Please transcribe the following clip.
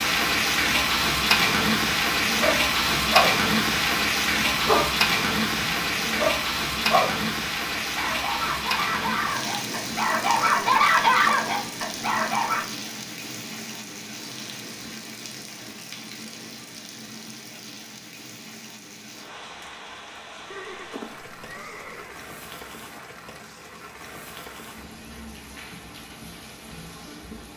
(no speech)